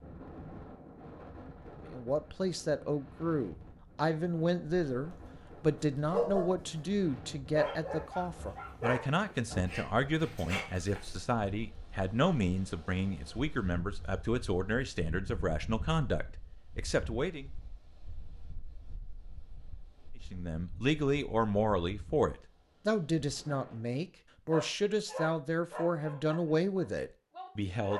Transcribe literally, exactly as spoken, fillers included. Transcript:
In what place that oak grew, Ivan went thither, but did not know what to do to get at the coffer. But I cannot consent to argue the point as if society had no means of bringing its weaker members up to its ordinary standards of rational conduct, except waiting them legally or morally for it. Thou didst not make, nor shouldest thou therefore have done away with it. Beheld